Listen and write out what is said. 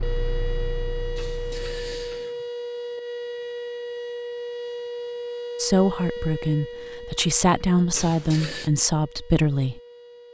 So heartbroken that she sat down beside them and sobbed bitterly.